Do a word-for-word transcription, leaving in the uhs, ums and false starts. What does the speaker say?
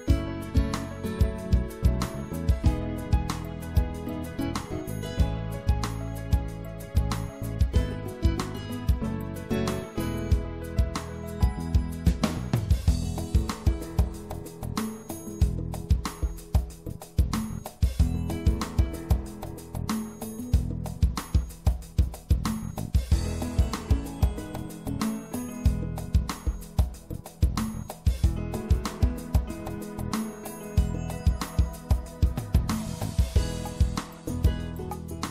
(no speech)